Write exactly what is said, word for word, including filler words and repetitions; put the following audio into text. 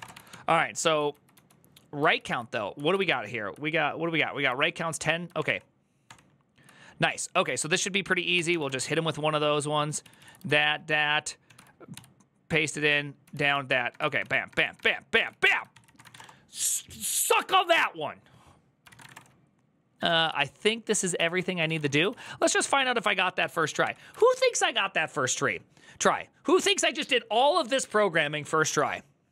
All right, so right count, though. What do we got here? We got, what do we got? We got right counts ten. Okay. Nice. Okay, so this should be pretty easy. We'll just hit him with one of those ones. That, that. Paste it in. Down, that. Okay, bam, bam, bam, bam, bam. S suck on that one. Uh, I think this is everything I need to do. Let's just find out if I got that first try. Who thinks I got that first try? Try. Who thinks I just did all of this programming first try?